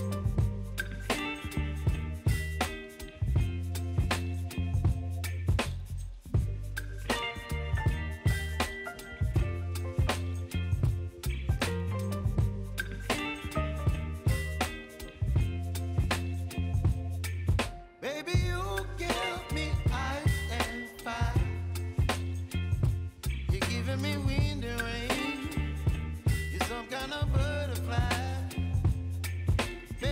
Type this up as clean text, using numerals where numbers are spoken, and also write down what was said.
(no speech)